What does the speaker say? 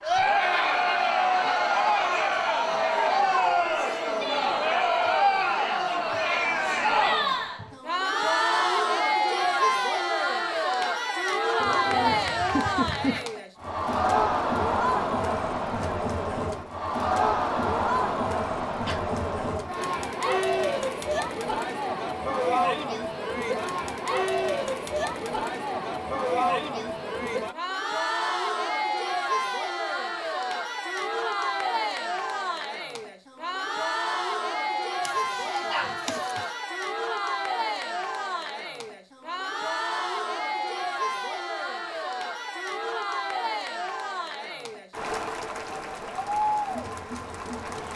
(no speech)